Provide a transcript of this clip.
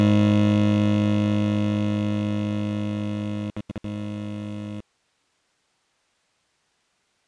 (no speech)